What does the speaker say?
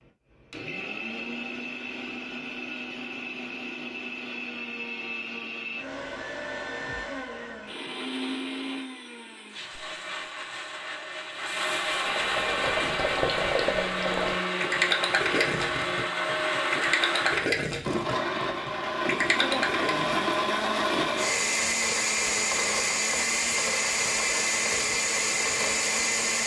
(no speech)